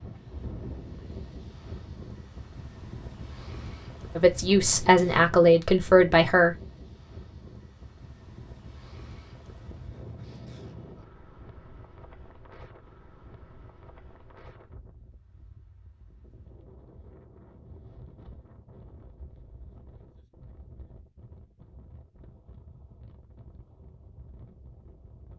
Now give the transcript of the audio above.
of its use as an accolade conferred by her.